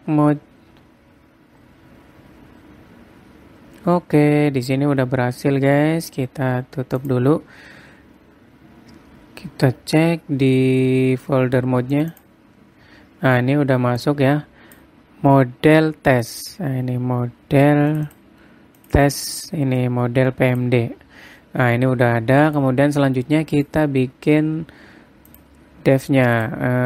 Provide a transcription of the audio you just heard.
Oke, di sini udah berhasil guys. Kita tutup dulu. Kita cek di folder mode-nya. Nah, ini udah masuk ya. Model tes. Nah, ini model tes, ini model PMD. Nah, ini udah ada. Kemudian selanjutnya kita bikin devnya.